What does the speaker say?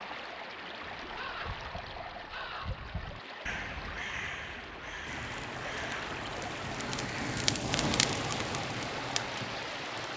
(no speech)